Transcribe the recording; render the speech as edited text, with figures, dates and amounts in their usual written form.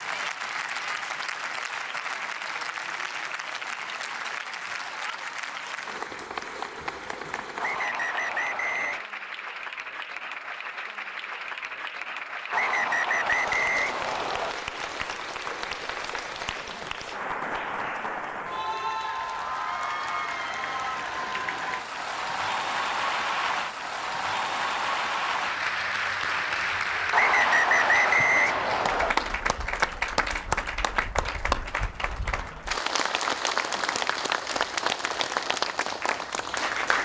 (no speech)